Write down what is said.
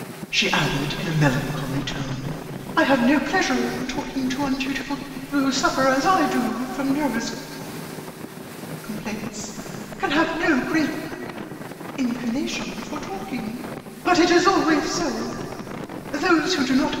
she added in a melancholy tone. I have no pleasure in talking to undutiful who suffer as I do from nervous complaints, can have no great inclination for talking. But it is always so. Those who do not